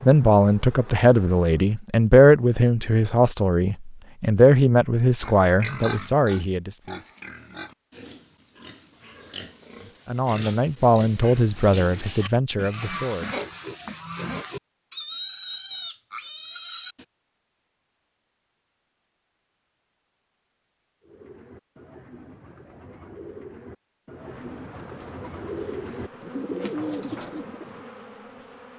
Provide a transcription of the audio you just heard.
Then Balin took up the head of the lady, and bare it with him to his hostelry, and there he met with his squire, that was sorry he had displeased. Anon the knight Balin told his brother of his adventure of the sword.